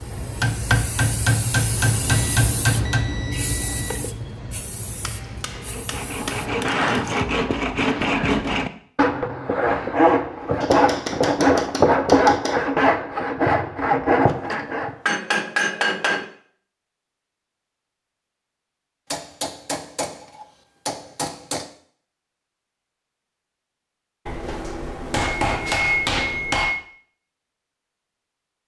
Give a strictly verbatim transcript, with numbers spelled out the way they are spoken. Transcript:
(no speech)